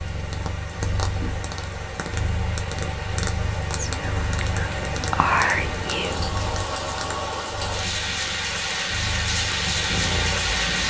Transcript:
(no speech)